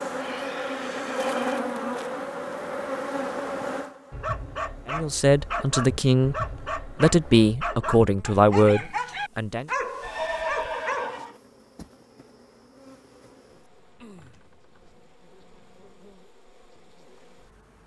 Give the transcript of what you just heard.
Daniel said unto the king, Let it be according to thy word. And Daniel...